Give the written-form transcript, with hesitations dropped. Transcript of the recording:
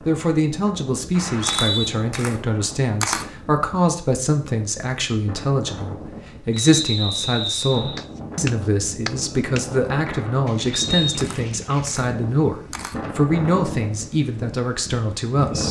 Therefore, the intelligible species by which our intellect understands are caused by some things actually intelligible, existing outside the soul. The reason of this is because the act of knowledge extends to things outside the knower, for we know things even that are external to us.